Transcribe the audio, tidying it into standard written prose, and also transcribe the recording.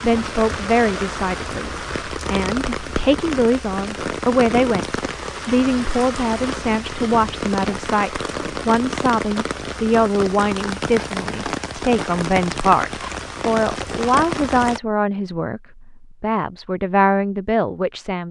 then spoke very decidedly, and, taking Billy's arm, away they went, leaving poor Bab and Sanch to watch them out of sight, one sobbing, the other whining dismally. Take on Ben's part. For while his eyes were on his work, Bab's were devouring the bill which Sam